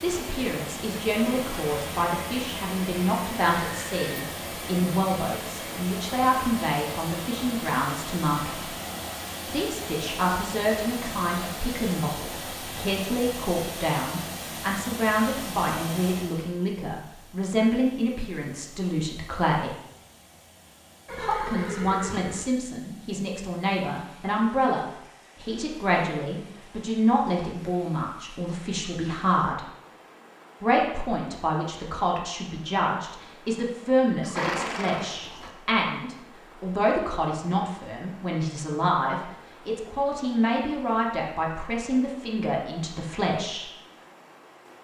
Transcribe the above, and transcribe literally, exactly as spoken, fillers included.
This appearance is generally caused by the fish having been knocked about at sea in wellboats, in which they are conveyed from the fishing grounds to market. These fish are preserved in a kind of pickling bottle, carefully corked down and surrounded by a weird-looking liquor, resembling in appearance diluted clay. Hopkins once lent Simpson, his next-door neighbour, an umbrella. Heat it gradually, but do not let it boil much, or the fish will be hard. Great point by which the cod should be judged is the firmness of its flesh, and, although the cod is not firm when it is alive, its quality may be arrived at by pressing the finger into the flesh.